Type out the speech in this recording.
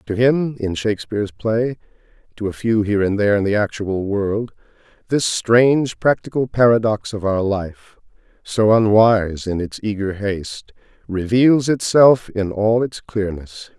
To him, in Shakespeare's play, to a few here and there in the actual world, this strange practical paradox of our life, so unwise in its eager haste, reveals itself in all its clearness.